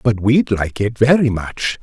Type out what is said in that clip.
but we'd like it very much.